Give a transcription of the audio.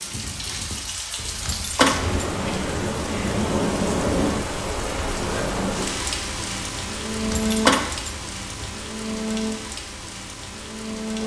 (no speech)